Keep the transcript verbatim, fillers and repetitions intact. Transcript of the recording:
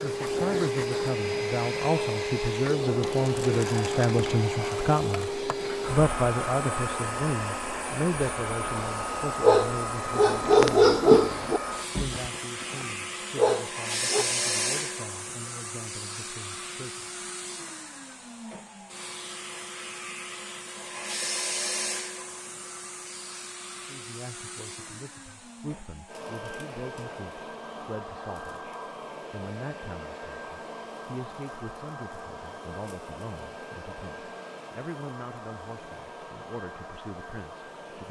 The subscribers of the Covenant vowed also to preserve the Reformed religion established in the Church of Scotland, but by the artifice of William, no declaration was explicitly made into the Covenant in that these kingdoms should be defined according to the Word of God and the example of the Church churches. Ecclesiastic worship and discipline, Ruthven, with a few broken troops, fled to Saltmarsh, and when that town was taken, he escaped with some difficulty, and almost alone, into Plymouth. Everyone mounted on horseback in order to pursue the prince,